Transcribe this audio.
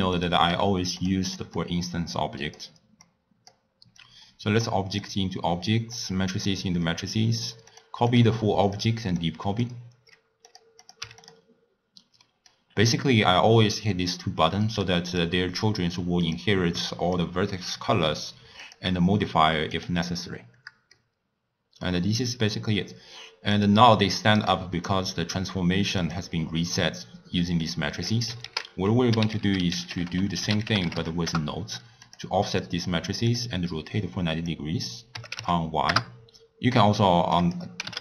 Note that I always use the for instance object. So let's object into objects, matrices into matrices, copy the full object and deep copy. Basically, I always hit these two buttons so that their children will inherit all the vertex colors and the modifier if necessary. And this is basically it. And now they stand up because the transformation has been reset using these matrices. What we're going to do is to do the same thing but with nodes, to offset these matrices and rotate for 90 degrees on Y. You can also